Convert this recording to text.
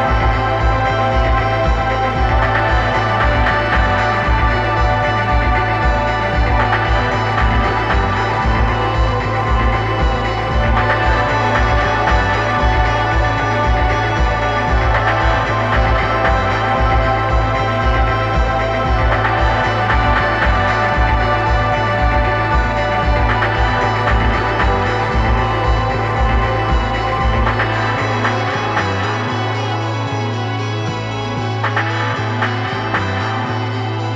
(no speech)